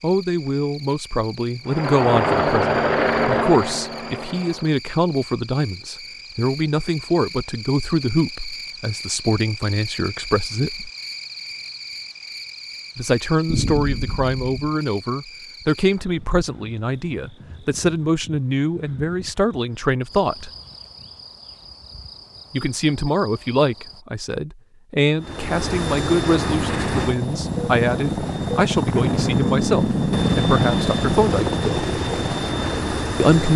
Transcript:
Oh, they will, most probably, let him go on for the present. Of course, if he is made accountable for the diamonds, there will be nothing for it but to go through the hoop, as the sporting financier expresses it. As I turned the story of the crime over and over, there came to me presently an idea that set in motion a new and very startling train of thought. "You can see him tomorrow if you like," I said, and, casting my good resolutions to the winds, I added, "I shall be going to see him myself, and perhaps Dr. Thorndyke will go." The